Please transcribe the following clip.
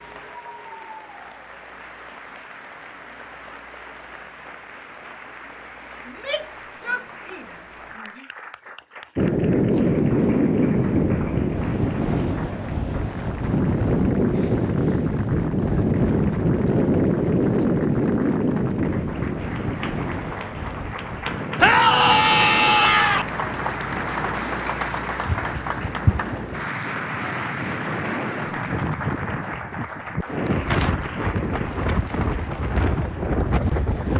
(no speech)